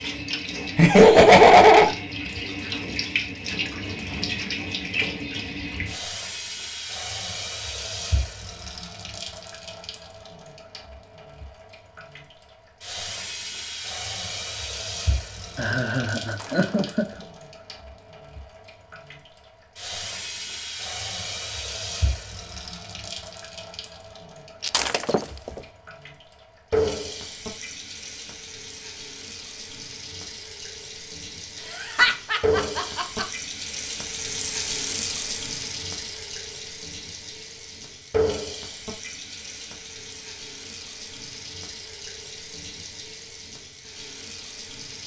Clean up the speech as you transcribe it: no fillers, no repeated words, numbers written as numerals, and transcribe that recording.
(no speech)